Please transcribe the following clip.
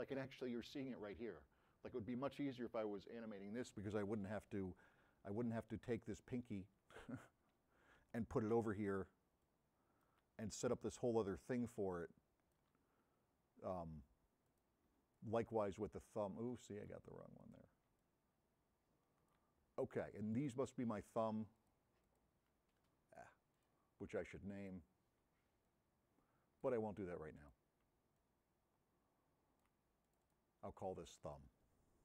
Like, and actually you're seeing it right here. Like, it would be much easier if I was animating this, because I wouldn't have to take this pinky and put it over here and set up this whole other thing for it. Likewise with the thumb. Ooh, see, I got the wrong one there. Okay, and these must be my thumb, which I should name, but I won't do that right now. I'll call this thumb.